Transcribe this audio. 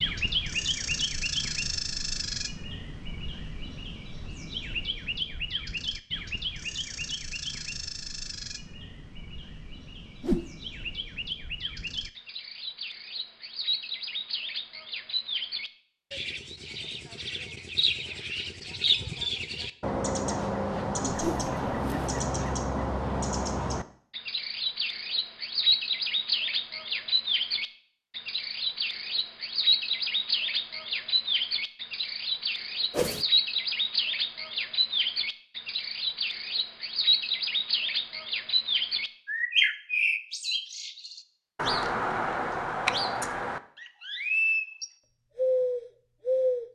(no speech)